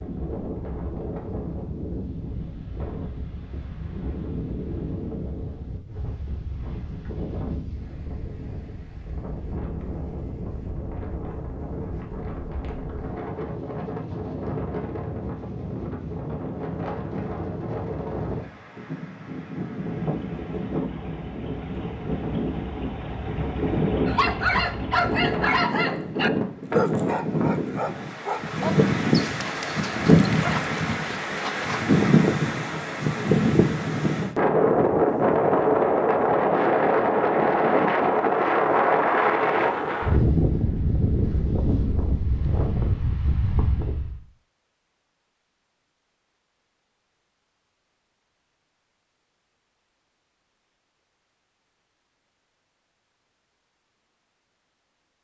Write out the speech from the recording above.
(no speech)